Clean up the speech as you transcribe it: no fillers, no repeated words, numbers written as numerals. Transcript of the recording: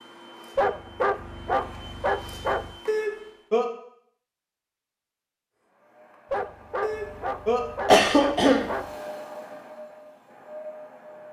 (no speech)